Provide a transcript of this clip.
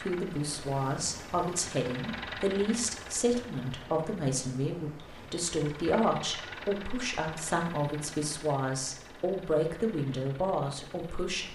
to the bourgeois of its heading, the least settlement of the masonry would distort the arch, or push out some of its vissoirs, or break the window bars, or push